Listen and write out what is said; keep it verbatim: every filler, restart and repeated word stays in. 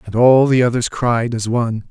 And all the others cried as one,